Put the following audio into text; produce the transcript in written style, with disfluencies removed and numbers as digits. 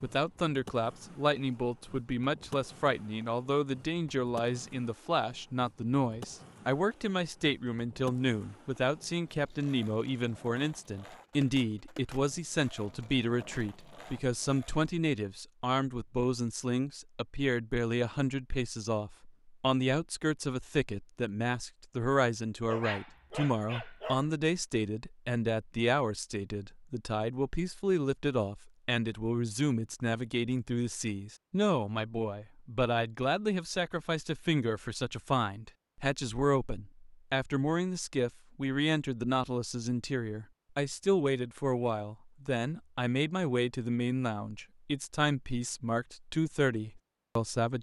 Without thunderclaps, lightning bolts would be much less frightening, although the danger lies in the flash, not the noise. I worked in my stateroom until noon, without seeing Captain Nemo even for an instant. Indeed, it was essential to beat a retreat, because some 20 natives, armed with bows and slings, appeared barely 100 paces off, on the outskirts of a thicket that masked the horizon to our right. Tomorrow, on the day stated, and at the hour stated, the tide will peacefully lift it off, and it will resume its navigating through the seas. No, my boy, but I'd gladly have sacrificed a finger for such a find. Hatches were open. After mooring the skiff, we re-entered the Nautilus's interior. I still waited for a while. Then, I made my way to the main lounge. Its timepiece marked 2:30. El Savage